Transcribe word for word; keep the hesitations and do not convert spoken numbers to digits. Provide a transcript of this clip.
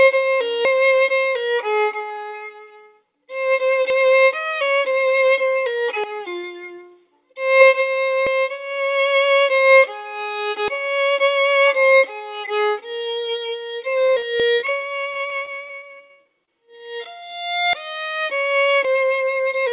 (no speech)